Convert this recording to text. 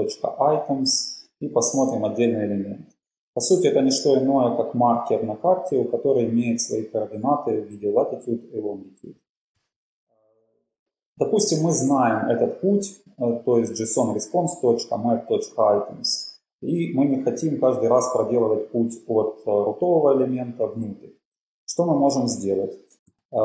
.items и посмотрим отдельный элемент. По сути, это не что иное, как маркер на карте, у которой имеет свои координаты в виде latitude и longitude. Допустим, мы знаем этот путь, то есть JSON-response.map.items. И мы не хотим каждый раз проделывать путь от рутового элемента внутрь. Что мы можем сделать?